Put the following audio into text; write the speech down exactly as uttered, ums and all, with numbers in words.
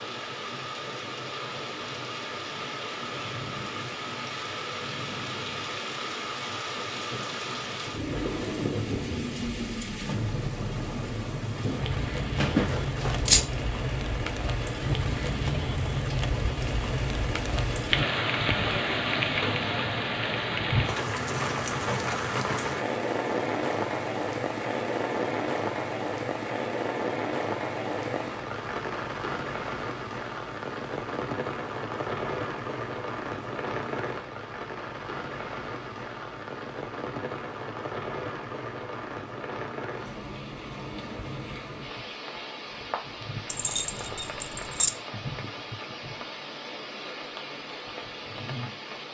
(no speech)